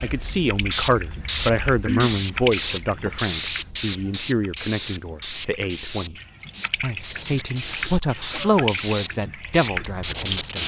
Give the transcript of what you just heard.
I could see only Carter, but I heard the murmuring voice of Dr. Frank through the interior connecting door to A20. Why, Satan, what a flow of words that devil driver can muster.